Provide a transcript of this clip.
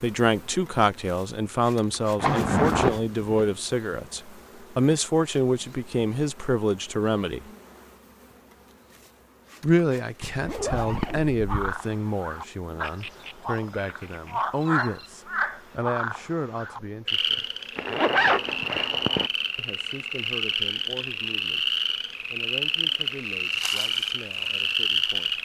They drank 2 cocktails and found themselves unfortunately devoid of cigarettes, a misfortune which it became his privilege to remedy. "Really, I can't tell any of you a thing more," she went on, turning back to them. "Only this, and I am sure it ought to be interesting. It has since been heard of him or his movements, and arrangements have been made to drive the canal at a certain point.